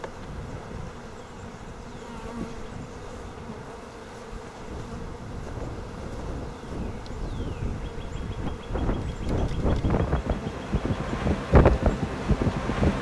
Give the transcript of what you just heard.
(no speech)